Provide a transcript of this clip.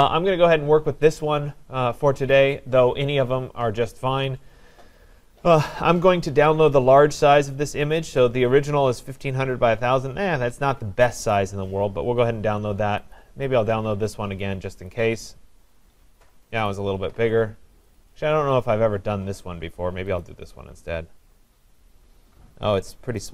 I'm going to go ahead and work with this one for today, though any of them are just fine. I'm going to download the large size of this image. So the original is 1500 by 1000. That's not the best size in the world, but we'll go ahead and download that. Maybe I'll download this one again just in case. Yeah, it was a little bit bigger. Actually, I don't know if I've ever done this one before. Maybe I'll do this one instead. Oh, it's pretty small.